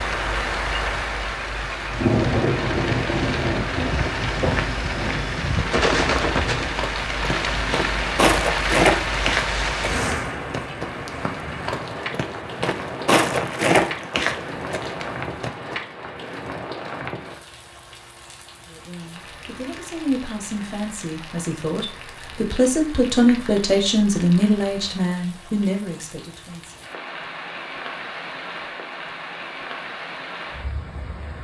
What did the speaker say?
Passing fancy, as he thought, the pleasant platonic flirtations of a middle-aged man who never expected twins.